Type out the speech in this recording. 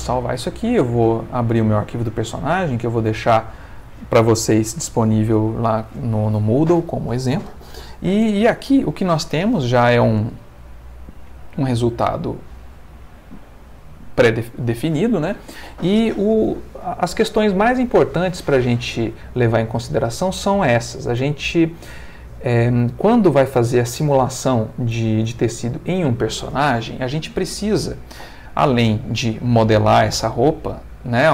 salvar isso aqui, eu vou abrir o meu arquivo do personagem, que eu vou deixar para vocês disponível lá no Moodle como exemplo. E aqui o que nós temos já é um resultado pré-definido, né? E as questões mais importantes para a gente levar em consideração são essas. A gente, quando vai fazer a simulação de tecido em um personagem, a gente precisa, além de modelar essa roupa, né,